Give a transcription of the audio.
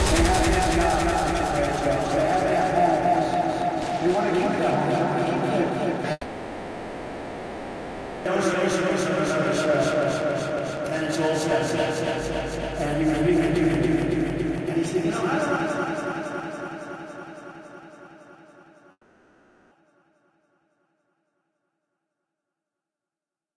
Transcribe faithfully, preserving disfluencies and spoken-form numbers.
(no speech)